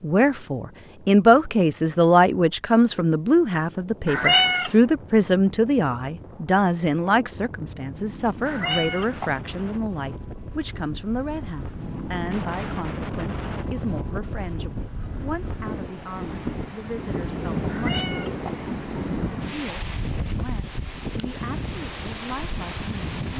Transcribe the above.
Wherefore, in both cases the light which comes from the blue half of the paper through the prism to the eye does, in like circumstances, suffer a greater refraction than the light which comes from the red half, and by consequence is more refrangible. Once out of the armor, the visitors felt much more at ease. The glance, to be absolutely lifelike.